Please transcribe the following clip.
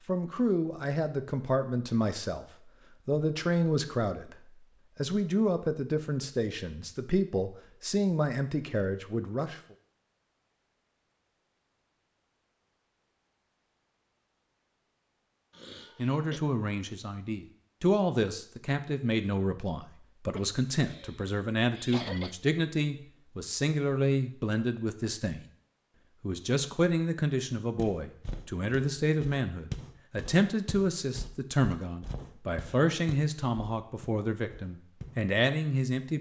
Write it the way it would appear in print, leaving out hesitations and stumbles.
From crew, I had the compartment to myself, though the train was crowded. As we drew up at the different stations, the people, seeing my empty carriage, would rush forward. In order to arrange his ID. To all this, the captive made no reply, but was content to preserve an attitude in which dignity was singularly blended with disdain. Who was just quitting the condition of a boy to enter the state of manhood, attempted to assist the termagant by flourishing his tomahawk before their victim, and adding his empty